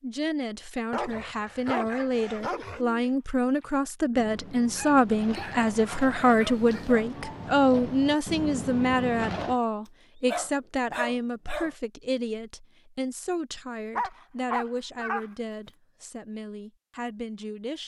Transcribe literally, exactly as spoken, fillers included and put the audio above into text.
Janet found her half an hour later, lying prone across the bed and sobbing as if her heart would break. Oh, nothing is the matter at all, except that I am a perfect idiot, and so tired that I wish I were dead, said Millie. Had been judicious.